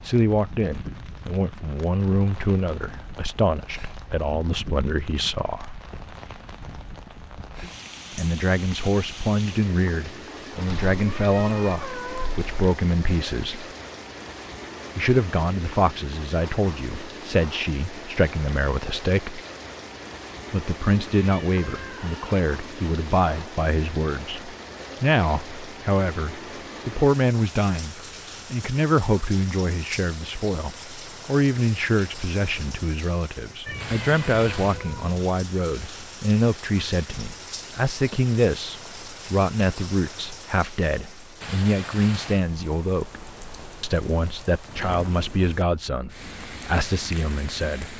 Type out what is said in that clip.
Seeley walked in and went from one room to another, astonished at all the splendor he saw. And the dragon's horse plunged and reared, and the dragon fell on a rock, which broke him in pieces. "You should have gone to the foxes as I told you," said she, striking the mare with a stick. But the prince did not waver, and declared he would abide by his words. Now, however, the poor man was dying, and he could never hope to enjoy his share of the spoil, or even ensure its possession to his relatives. "I dreamt I was walking on a wide road, and an oak tree said to me, 'Ask the king this.' Rotten at the roots, half dead, and yet green stands the old oak. At once that the child must be his godson. Asked the seerman, and said,